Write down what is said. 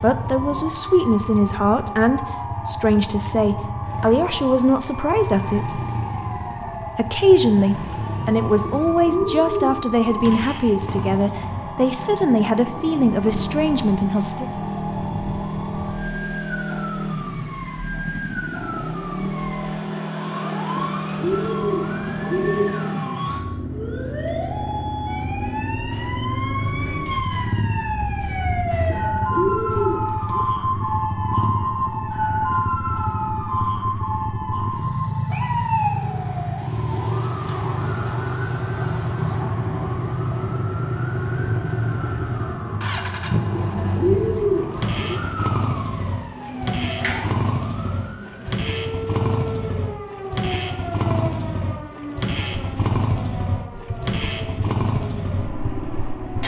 But there was a sweetness in his heart, and, strange to say, Alyosha was not surprised at it. Occasionally, and it was always just after they had been happiest together, they suddenly had a feeling of estrangement and hostility.